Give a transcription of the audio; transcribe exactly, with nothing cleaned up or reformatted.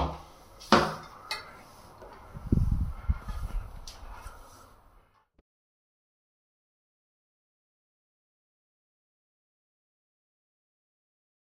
(no speech)